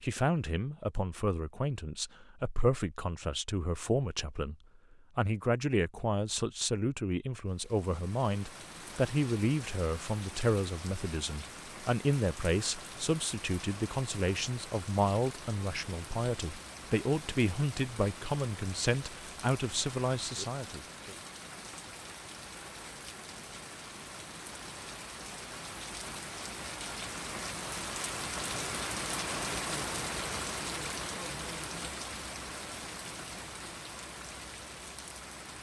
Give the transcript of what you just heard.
She found him, upon further acquaintance, a perfect contrast to her former chaplain, and he gradually acquired such salutary influence over her mind that he relieved her from the terrors of Methodism, and in their place substituted the consolations of mild and rational piety. They ought to be hunted by common consent out of civilized society.